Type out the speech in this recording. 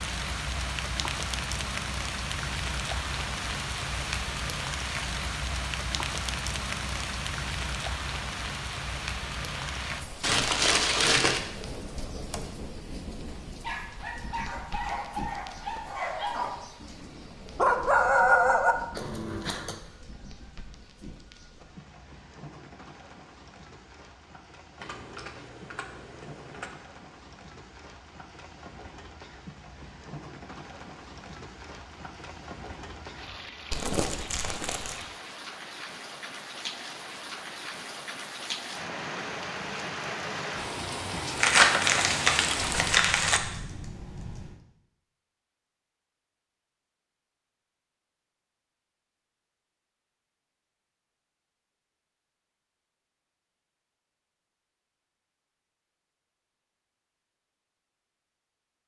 (no speech)